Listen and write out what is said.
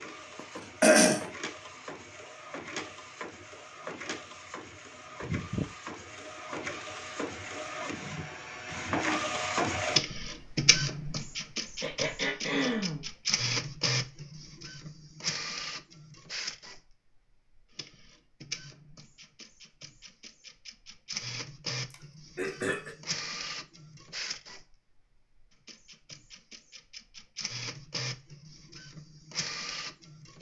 (no speech)